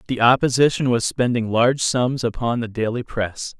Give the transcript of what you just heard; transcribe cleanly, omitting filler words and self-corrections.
The opposition was spending large sums upon the daily press.